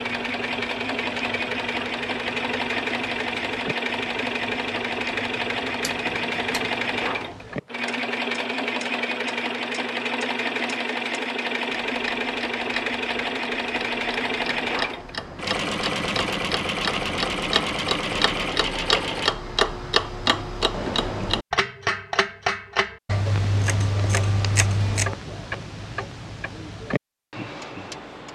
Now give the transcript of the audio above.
(no speech)